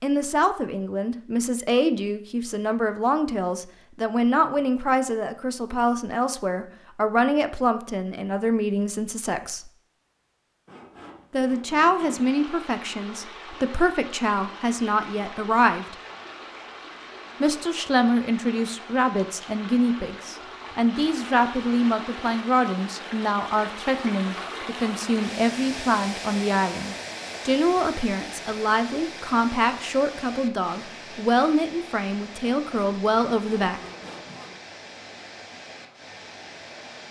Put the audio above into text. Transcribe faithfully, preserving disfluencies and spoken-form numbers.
In the south of England, Missus A. Dew keeps a number of longtails that, when not winning prizes at Crystal Palace and elsewhere, are running at Plumpton and other meetings in Sussex. Though the Chow has many perfections, the perfect Chow has not yet arrived. Mister Schlemmer introduced rabbits and guinea pigs, and these rapidly multiplying rodents now are threatening to consume every plant on the island. General appearance, a lively, compact, short-coupled dog, well knit in frame with tail curled well over the back.